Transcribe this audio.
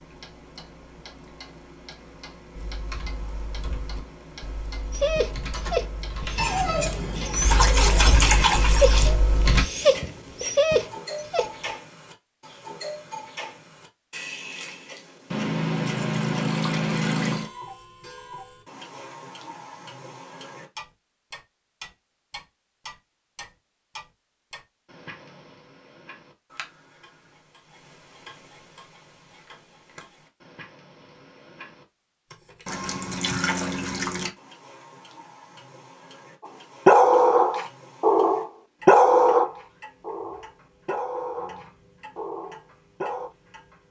(no speech)